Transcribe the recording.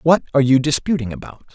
What are you disputing about?